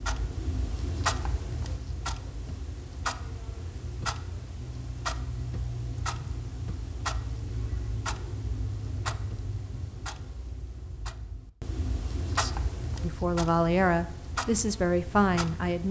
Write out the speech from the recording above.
Before La Valliera, this is very fine, I admit.